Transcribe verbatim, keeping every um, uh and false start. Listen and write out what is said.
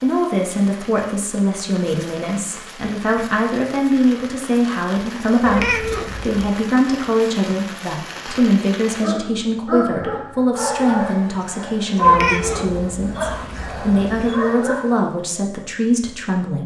In all this and athwart this celestial maidenliness, and without either of them being able to say how it had come about, they had begun to call each other that. Human vigorous vegetation quivered, full of strength and intoxication around these two innocents, and they uttered words of love which set the trees to trembling.